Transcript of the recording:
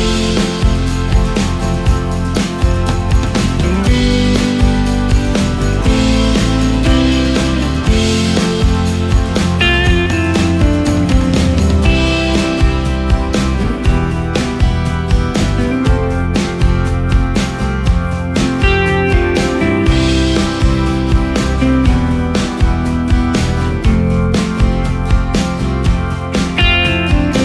(no speech)